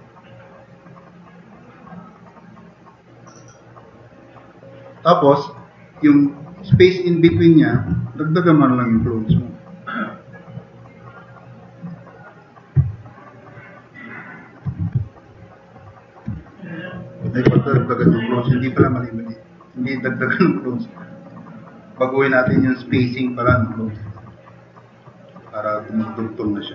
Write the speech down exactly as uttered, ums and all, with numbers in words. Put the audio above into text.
Tapos, yung space in between niya, dagdagan man lang yung clothes mo. Ay, pagdagdagan yung clothes, hindi pala mali-mali. Hindi dagdagan yung clothes. Baguhin natin yung spacing pala ng clothes. Para tumutugtong na siya.